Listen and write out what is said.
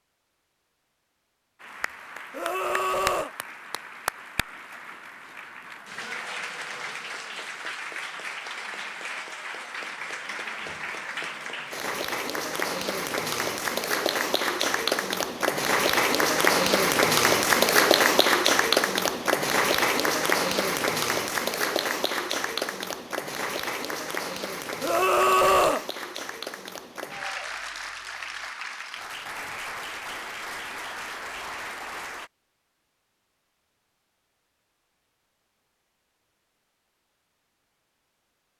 (no speech)